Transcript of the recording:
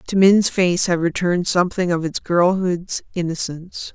To Min's face had returned something of its girlhood's innocence.